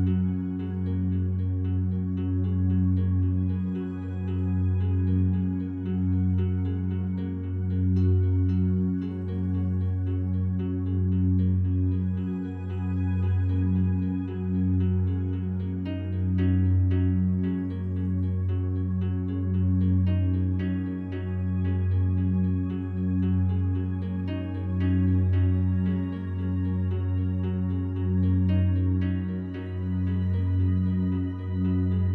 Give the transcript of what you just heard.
(no speech)